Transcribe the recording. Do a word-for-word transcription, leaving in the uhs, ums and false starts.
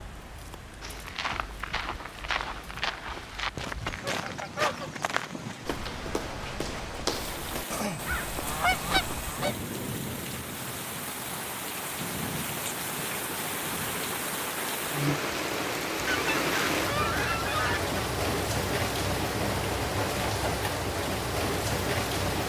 (no speech)